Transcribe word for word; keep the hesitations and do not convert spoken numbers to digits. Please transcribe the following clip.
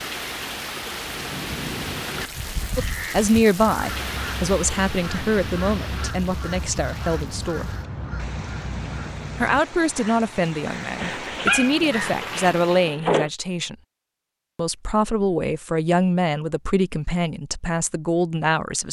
as nearby as what was happening to her at the moment and what the next hour held in store. Her outburst did not offend the young man. Its immediate effect was that of allaying his agitation. The most profitable way for a young man with a pretty companion to pass the golden hours of his